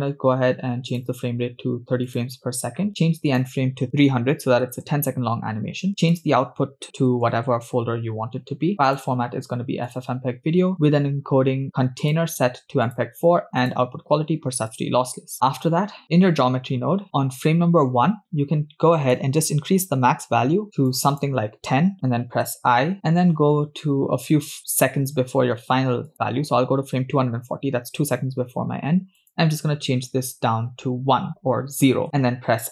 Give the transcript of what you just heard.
I'll go ahead and change the frame rate to 30 frames per second. Change the end frame to 300 so that it's a 10-second long animation. Change the output to whatever folder you want it to be. File format is going to be FFmpeg video with an encoding container set to MPEG-4 and output quality perceptually lossless. After that, in your geometry node, on frame number 1, you can go ahead and just increase the max value to something like 10 and then press I and then go to a few seconds before your final value. So I'll go to frame 240, that's 2 seconds before my end. I'm just going to change this down to 1 or 0 and then press